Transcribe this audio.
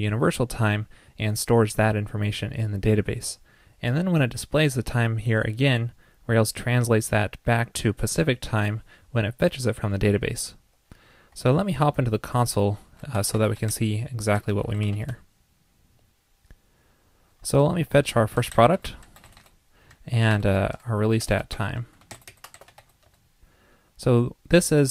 universal time and stores that information in the database. And then when it displays the time here again, Rails translates that back to Pacific time when it fetches it from the database. So let me hop into the console so that we can see exactly what we mean here. So let me fetch our first product and our release at time. So this is